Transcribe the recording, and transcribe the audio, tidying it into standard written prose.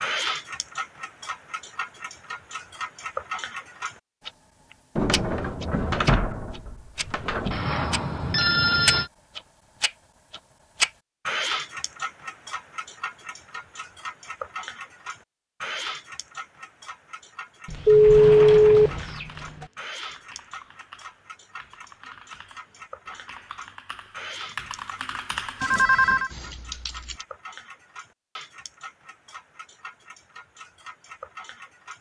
(no speech)